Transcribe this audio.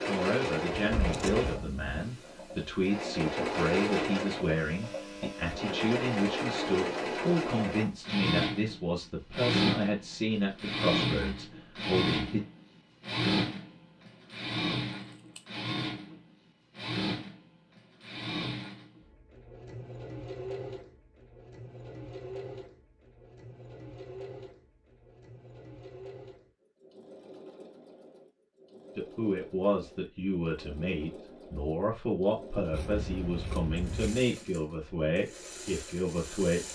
Moreover, the general build of the man, the tweed-suited grey that he was wearing, the attitude in which he stood, all convinced me that this was the person I had seen at the crossroads, holding his... who it was that you were to meet, nor for what purpose he was coming to meet Gilverthwaite, if Gilverthwaite